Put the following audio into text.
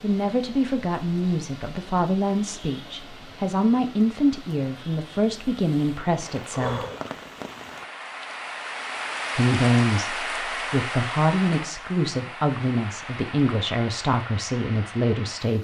The never-to-be-forgotten music of the Fatherland's speech has on my infant ear from the first beginning impressed itself. And it ends with the haughty and exclusive ugliness of the English aristocracy in its later stages.